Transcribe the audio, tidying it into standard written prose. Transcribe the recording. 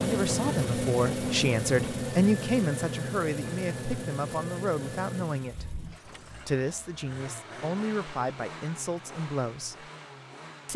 never saw them before, she answered, and you came in such a hurry that you may have picked them up on the road without knowing it. To this, the genius only replied by insults and blows.